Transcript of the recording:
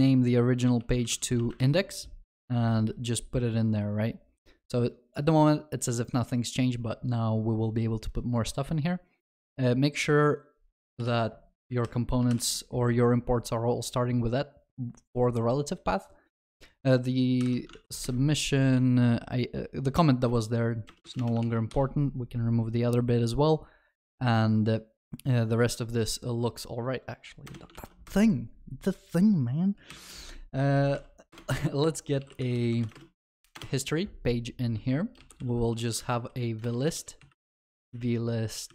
name the original page to index and just put it in there, right? So at the moment, it's as if nothing's changed, but now we will be able to put more stuff in here. Make sure that your components or your imports are all starting with that for the relative path. The submission, the comment that was there is no longer important. We can remove the other bit as well. And the rest of this looks all right, actually. The thing, man. Let's get a history page in here. We will just have a vlist